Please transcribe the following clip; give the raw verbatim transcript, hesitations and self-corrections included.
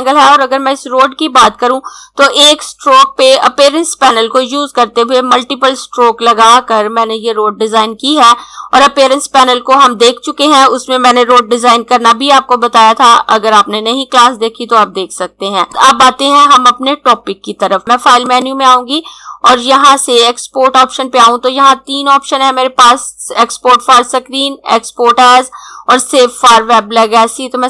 Angle है। और अगर मैं इस रोड की बात करूं तो एक स्ट्रोक पे अपीयरेंस पैनल को यूज करते हुए मल्टीपल स्ट्रोक लगाकर मैंने ये रोड डिजाइन की है। और अपीयरेंस पैनल को हम देख चुके हैं, उसमें मैंने रोड डिजाइन करना भी आपको बताया था। अगर आपने नहीं क्लास देखी तो आप देख सकते हैं। अब आते हैं हम अपने टॉपिक की तरफ। मैं फाइल मेन्यू में आऊंगी और यहाँ से एक्सपोर्ट ऑप्शन पे आऊं तो यहाँ तीन ऑप्शन है मेरे पास, export for screen, export as और सेव फॉर वेब लेगेसी। तो मैं